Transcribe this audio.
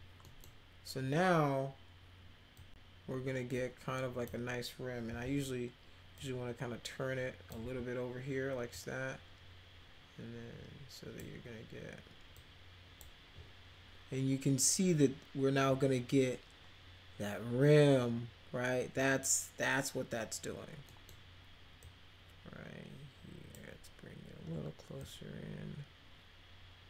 So now we're gonna get kind of like a nice rim, and I usually want to kind of turn it a little bit over here like that, and then so that you're gonna get, and you can see that we're now gonna get that rim, right? That's what that's doing. Right here, let's bring it a little closer in.